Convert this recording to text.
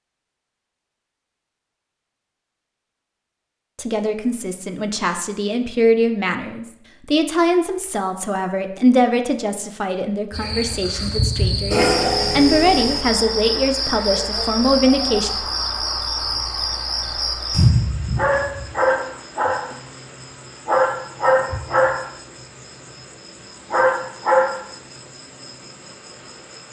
Together consistent with chastity and purity of manners. The Italians themselves, however, endeavored to justify it in their conversations with strangers, and Baretti has of late years published a formal vindication.